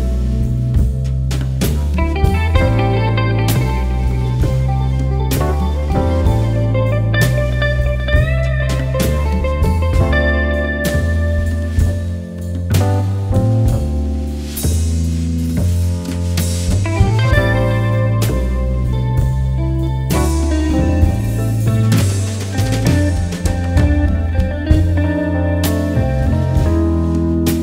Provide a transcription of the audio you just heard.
(no speech)